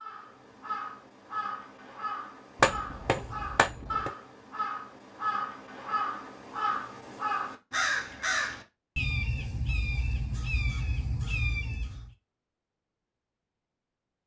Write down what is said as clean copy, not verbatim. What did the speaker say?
(no speech)